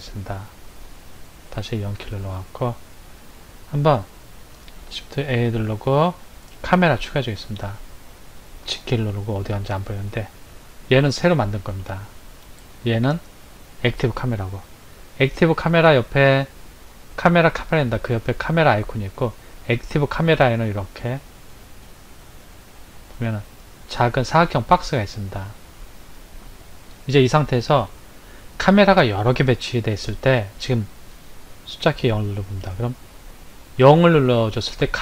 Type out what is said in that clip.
쓴다. 다시 0키를 넣었고 한번 Shift A 누르고 카메라 추가해 주겠습니다. G키를 누르고 어디 갔는지 안 보이는데 얘는 새로 만든 겁니다. 얘는 액티브 카메라고, 액티브 카메라 옆에 카메라 카메라입니다. 그 옆에 카메라 아이콘이 있고 액티브 카메라에는 이렇게 보면은 작은 사각형 박스가 있습니다. 이제 이 상태에서 카메라가 여러 개 배치되어 있을 때 지금 숫자키 0을 눌러봅니다. 그럼 0을 눌러줬을 때